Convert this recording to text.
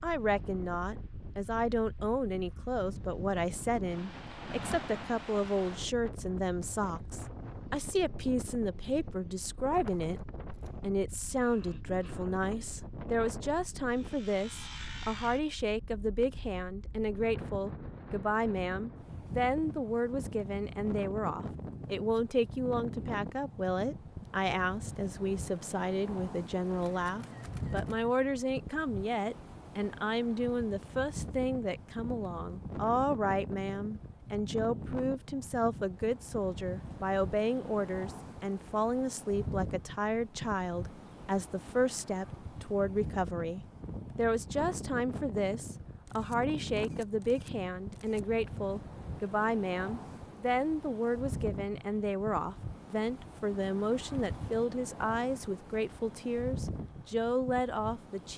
I reckon not, as I don't own any clothes but what I set in, except a couple of old shirts and them socks. I see a piece in the paper describing it, and it sounded dreadful nice. There was just time for this, a hearty shake of the big hand and a grateful, "Goodbye, ma'am." Then the word was given and they were off. "It won't take you long to pack up, will it?" I asked as we subsided with a general laugh. "But my orders ain't come yet, and I'm doing the first thing that come along." "All right, ma'am." And Joe proved himself a good soldier by obeying orders and falling asleep like a tired child as the first step toward recovery. There was just time for this, a hearty shake of the big hand and a grateful, "Goodbye, ma'am." Then the word was given and they were off. Vent for the emotion that filled his eyes with grateful tears, Joe led off the